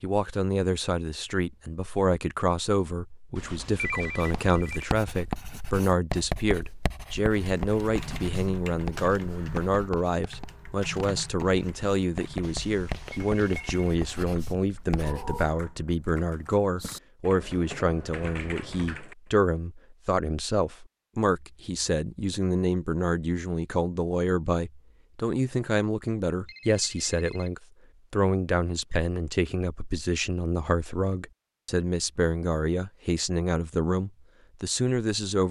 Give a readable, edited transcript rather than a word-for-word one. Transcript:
He walked on the other side of the street, and before I could cross over, which was difficult on account of the traffic, Bernard disappeared. Jerry had no right to be hanging around the garden when Bernard arrived, much less to write and tell you that he was here. He wondered if Julius really believed the man at the Bower to be Bernard Gore, or if he was trying to learn what he, Durham, thought himself. "Mark," he said, using the name Bernard usually called the lawyer by, "don't you think I am looking better?" "Yes," he said at length, throwing down his pen and taking up a position on the hearth rug, said Miss Berengaria, hastening out of the room. "The sooner this is over,